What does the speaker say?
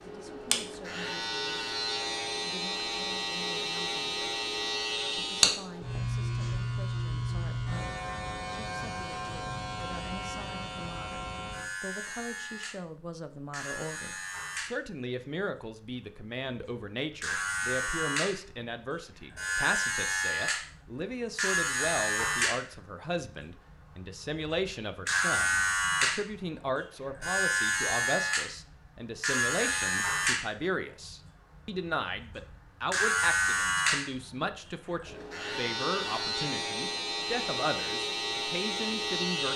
Though the courage she showed was of the martyr order. Certainly, if miracles be the command over nature, they appear most in adversity. Tacitus saith, Livia sorted well with the arts of her husband, and dissimulation of her son, attributing arts or policy to Augustus, and dissimulation to Tiberius. He denied, but outward accidents conduce much to fortune, favor, opportunity, death of others, occasion fitting virtue.